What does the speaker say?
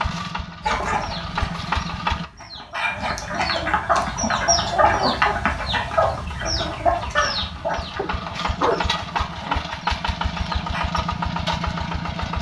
(no speech)